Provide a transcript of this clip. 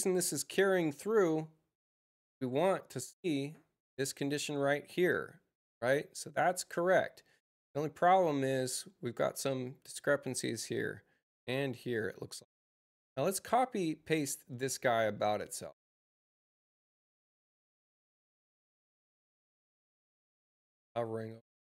this is carrying through, we want to see this condition right here, right? So that's correct. The only problem is we've got some discrepancies here and here, it looks like. Now let's copy paste this guy about itself. Hovering